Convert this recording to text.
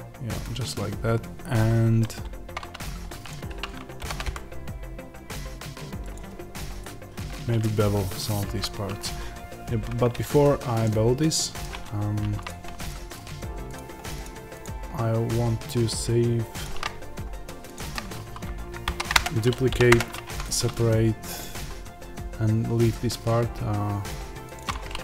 Yeah, just like that. And maybe bevel some of these parts. Yeah, but before I bevel this, I want to save, duplicate, separate, and leave this part.